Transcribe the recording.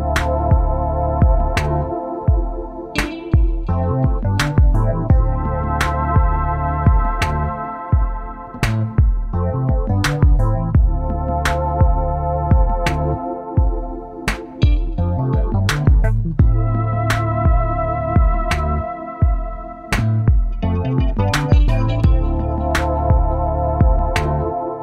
(no speech)